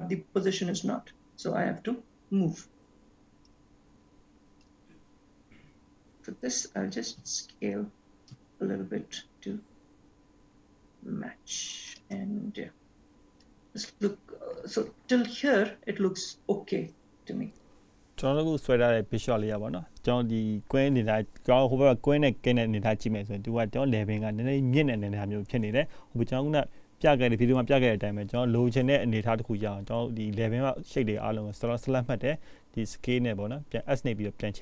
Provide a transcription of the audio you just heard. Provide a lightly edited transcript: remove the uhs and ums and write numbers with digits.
the position is not. So I have to move. For this, I'll just scale a little bit to match, and just look. So till here, it looks okay to me. So sweater visually, John the Queen in that over Queen again and in that so do what John living and then yin and have you penny there, which I'm not Jagged if you do my jagged damage, John low genet and the Tatuya, John the living out shady along, slam at the skin ebona, as maybe of